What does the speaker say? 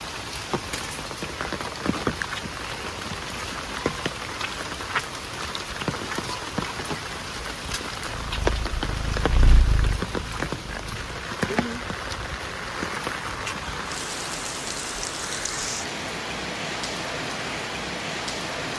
(no speech)